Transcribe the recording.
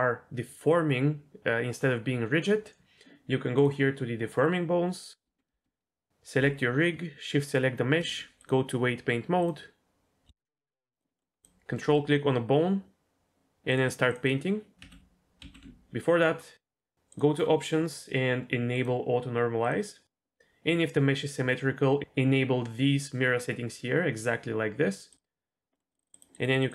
are deforming instead of being rigid, you can go here to the deforming bones, select your rig, shift select the mesh, go to weight paint mode, control click on a bone, and then start painting. Before that, go to options and enable auto normalize. And if the mesh is symmetrical, enable these mirror settings here, exactly like this. And then you